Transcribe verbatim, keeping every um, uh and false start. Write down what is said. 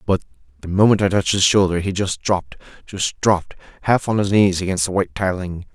But the moment I touched his shoulder, he just dropped, just dropped, half on his knees against the white tiling.